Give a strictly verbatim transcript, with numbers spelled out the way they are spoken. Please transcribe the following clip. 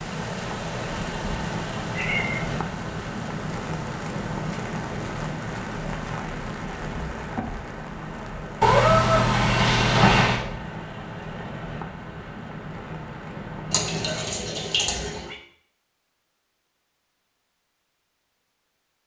(no speech)